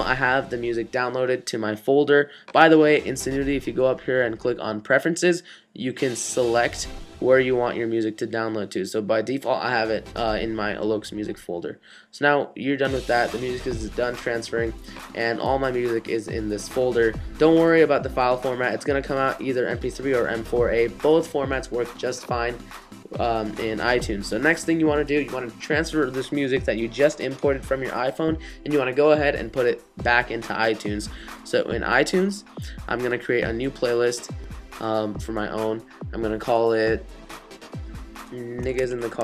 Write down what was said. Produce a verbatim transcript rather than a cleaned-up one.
I have the music downloaded to my folder. By the way, in Synuity, if you go up here and click on preferences, you can select where you want your music to download to. So by default, I have it uh, in my Alokz music folder. So now you're done with that. The music is done transferring, and all my music is in this folder. Don't worry about the file format. It's gonna come out either M P three or M four A. Both formats work just fine um, in iTunes. So next thing you want to do, you want to transfer this music that you just imported from your iPhone, and you want to go ahead and put it back into iTunes. So in iTunes, I'm gonna create a new playlist um, for my own. I'm gonna call it Niggas in the Car.